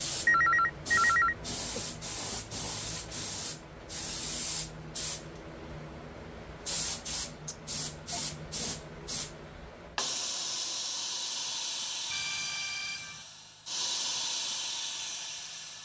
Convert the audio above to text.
(no speech)